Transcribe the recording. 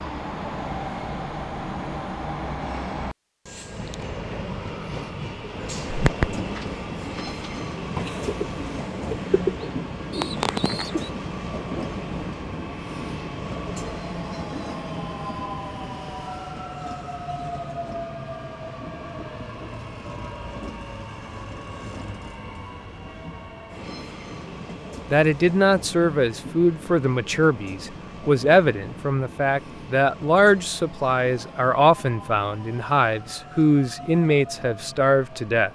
That it did not serve as food for the mature bees was evident from the fact that large supplies are often found in hives whose inmates have starved to death.